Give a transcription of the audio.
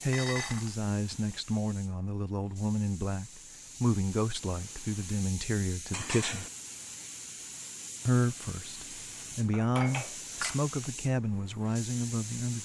Hale opened his eyes next morning on the little old woman in black, moving ghost-like through the dim interior to the kitchen. Her first, and beyond, the smoke of the cabin was rising above the undergrowth.